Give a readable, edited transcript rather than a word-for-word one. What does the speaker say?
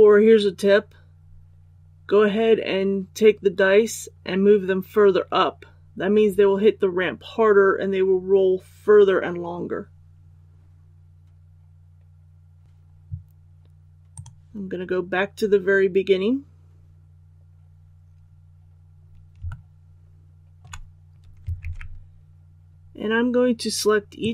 Or here's a tip. Go ahead and take the dice and move them further up. That means they will hit the ramp harder and they will roll further and longer. I'm going to go back to the very beginning. And I'm going to select each